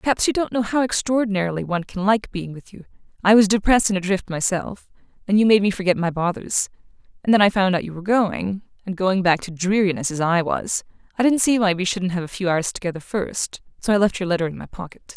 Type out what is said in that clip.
Perhaps you don't know how extraordinarily one can like being with you. I was depressed and adrift myself, and you made me forget my bothers. And then I found out you were going, and going back to dreariness as I was. I didn't see why we shouldn't have a few hours together first, so I left your letter in my pocket.